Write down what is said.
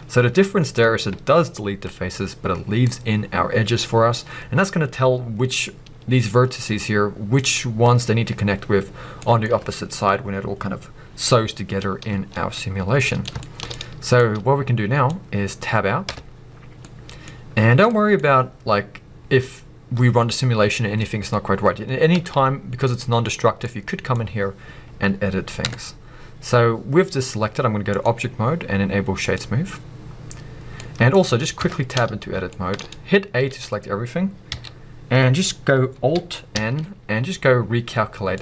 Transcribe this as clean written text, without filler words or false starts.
So the difference there is it does delete the faces, but it leaves in our edges for us. And that's going to tell which these vertices here, which ones they need to connect with on the opposite side when it all kind of sews together in our simulation. So what we can do now is tab out. And don't worry about like if we run the simulation and anything's not quite right. At any time, because it's non-destructive, you could come in here and edit things. So with this selected, I'm going to go to object mode and enable shade smooth. And also just quickly tab into edit mode, hit A to select everything, and just go Alt N and just go recalculate